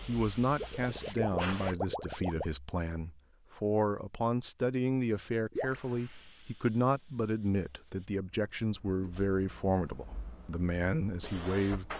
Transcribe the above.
He was not cast down by this defeat of his plan, for, upon studying the affair carefully, he could not but admit that the objections were very formidable. The man, as he waved